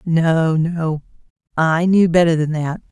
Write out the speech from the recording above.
No, I knew better than that.